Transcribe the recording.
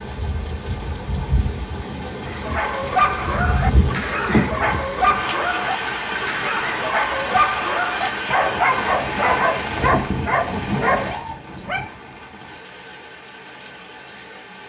(no speech)